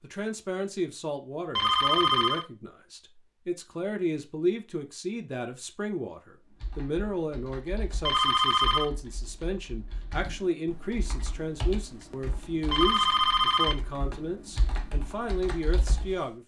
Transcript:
The transparency of salt water has long been recognized. Its clarity is believed to exceed that of spring water. The mineral and organic substances it holds in suspension actually increase its translucency, or fused to form continents, and finally the Earth's geography.